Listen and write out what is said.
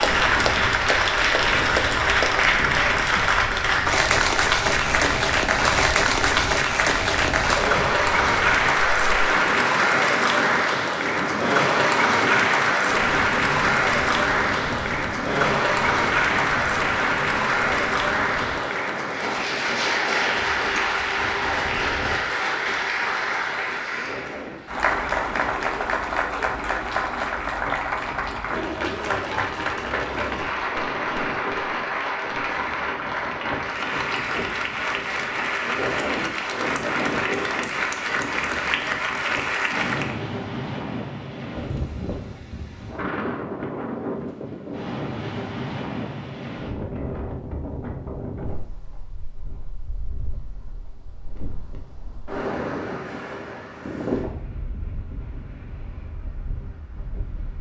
(no speech)